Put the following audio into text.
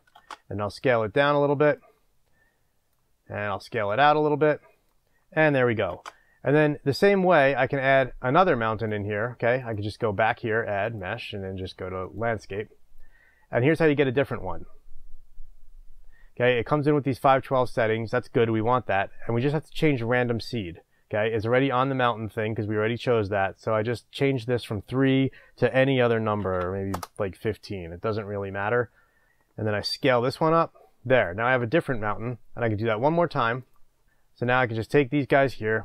And I'll scale it down a little bit. And I'll scale it out a little bit. And there we go. And then the same way, I can add another mountain in here, okay? I can just go back here, add mesh, and then just go to landscape. And here's how you get a different one. Okay, it comes in with these 512 settings. That's good, we want that. And we just have to change random seed. Okay, it's already on the mountain thing because we already chose that. So I just changed this from 3 to any other number, maybe like 15. It doesn't really matter. And then I scale this one up. There, now I have a different mountain, and I can do that one more time. So now I can just take these guys here,